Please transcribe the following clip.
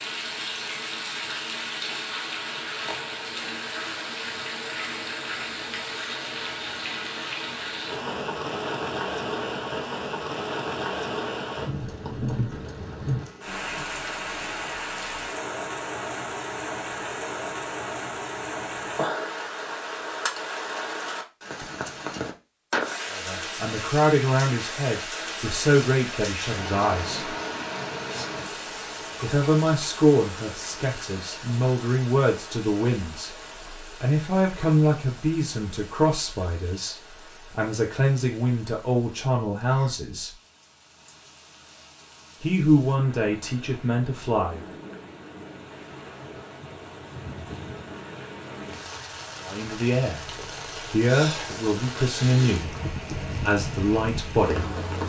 And the crowding around his head was so great that he shut his eyes. If ever my scorn hath scatters mouldering words to the winds, and if I have come like a besom to cross spiders, and as a cleansing wind to old charnel houses, he who one day teacheth men to fly, into the air, the earth will he christen anew as the light body